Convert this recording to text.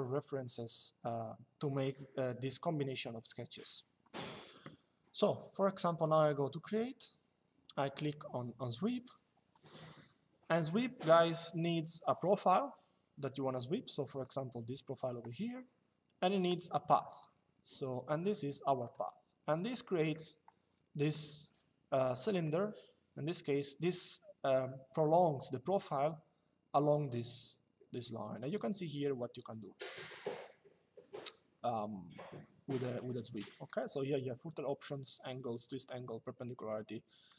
references to make this combination of sketches. So, for example, now I go to create, I click on sweep, and sweep, guys, needs a profile that you want to sweep. So, for example, this profile over here, and it needs a path. So, and this is our path, and this creates this cylinder. In this case, this prolongs the profile along this line, and you can see here what you can do with a sweep. Okay, so here you have footer options, angles, twist angle, perpendicularity,